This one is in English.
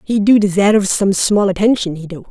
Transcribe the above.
He do deserve some small attention, he do.